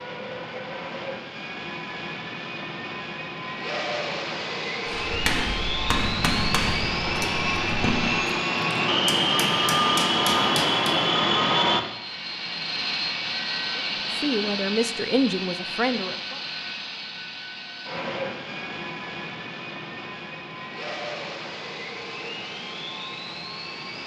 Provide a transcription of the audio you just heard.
See whether Mr. Engine was a friend or a foe.